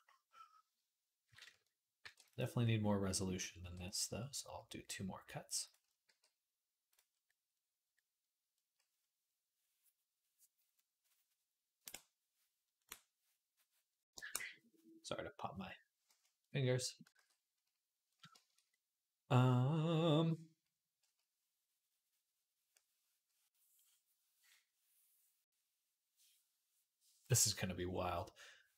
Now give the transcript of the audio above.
Definitely need more resolution than this though, so I'll do 2 more cuts. Sorry to pop my fingers. This is going to be wild.